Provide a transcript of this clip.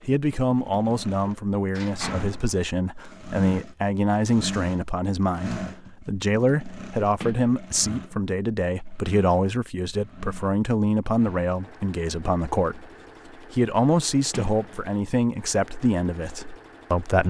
He had become almost numb from the weariness of his position and the agonizing strain upon his mind. The jailer had offered him a seat from day to day, but he had always refused it, preferring to lean upon the rail and gaze upon the court. He had almost ceased to hope for anything except the end of it. Hope that